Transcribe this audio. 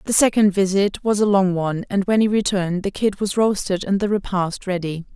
The second visit was a long one, and when he returned, the kid was roasted and the repast ready.